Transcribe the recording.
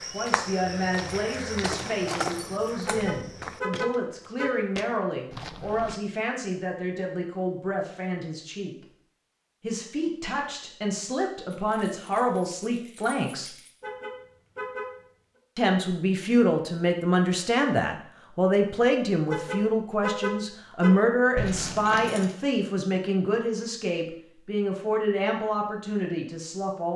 Twice the automatic blazed in his face as he closed in, the bullets clearing narrowly, or else he fancied that their deadly cold breath fanned his cheek. His feet touched and slipped upon its horrible sleek flanks. Attempts would be futile to make them understand that. While they plagued him with futile questions, a murderer and spy and thief was making good his escape, being afforded ample opportunity to slough all